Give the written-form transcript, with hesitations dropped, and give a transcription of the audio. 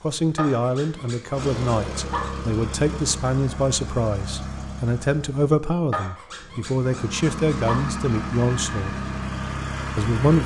Crossing to the island under cover of night, they would take the Spaniards by surprise and attempt to overpower them before they could shift their guns to meet the onslaught. As with one